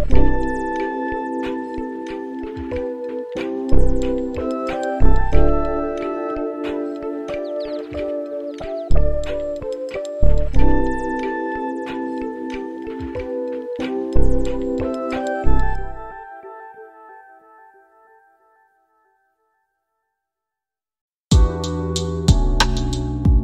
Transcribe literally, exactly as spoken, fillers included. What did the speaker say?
(no speech)